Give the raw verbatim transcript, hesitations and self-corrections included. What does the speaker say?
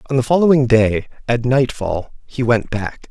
On the following day, at nightfall, he went back.